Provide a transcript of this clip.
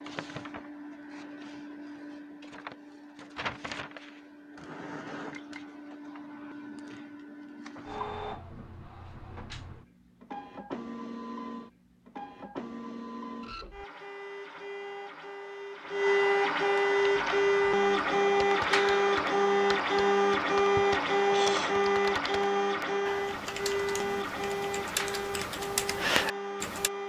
(no speech)